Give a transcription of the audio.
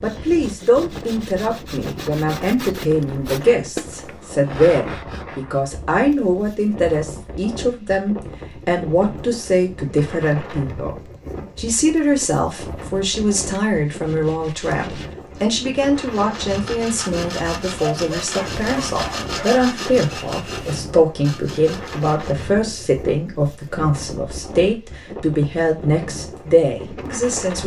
"But please don't interrupt me when I'm entertaining the guests," said Very, "because I know what interests each of them and what to say to different people." She seated herself, for she was tired from her long tramp, and she began to rock gently and smooth out the folds of her stuffed parasol. Baron Firhoff was talking to him about the first sitting of the Council of State to be held next day. Existence